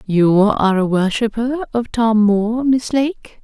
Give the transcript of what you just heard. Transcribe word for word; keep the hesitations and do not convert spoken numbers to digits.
You are a worshipper of Tom Moore, Miss Lake?